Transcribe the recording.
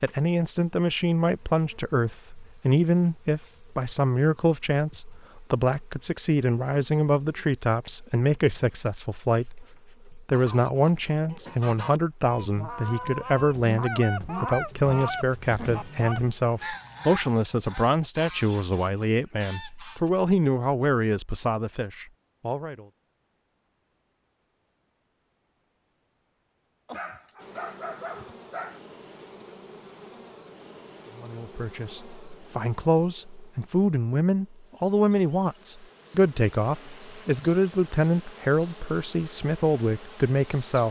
At any instant the machine might plunge to earth, and even if, by some miracle of chance, the black could succeed in rising above the tree tops and make a successful flight, there was not one chance in 100,000 that he could ever land again without killing his fair captive and himself. Motionless as a bronze statue was the wily ape-man, for well he knew how wary is Pasa the fish. All right, old... Money will purchase fine clothes and food and women, all the women he wants. Good Takeoff, as good as Lieutenant Harold Percy Smith Oldwick could make himself.